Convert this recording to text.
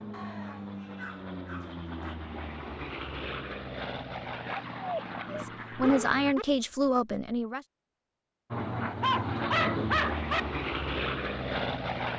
When his iron cage flew open and he rushed